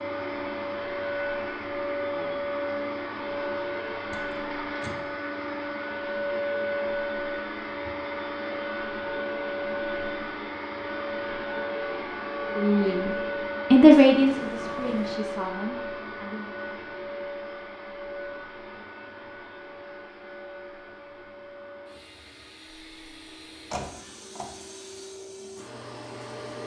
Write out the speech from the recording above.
In the radiance of the spring she saw him.